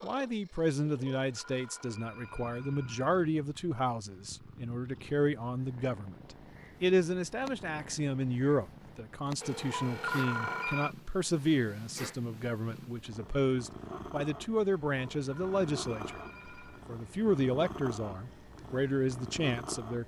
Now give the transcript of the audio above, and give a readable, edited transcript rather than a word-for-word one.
why the President of the United States does not require the majority of the two houses in order to carry on the government. It is an established axiom in Europe that a constitutional king cannot persevere in a system of government which is opposed by the two other branches of the legislature. For the fewer the electors are, the greater is the chance of their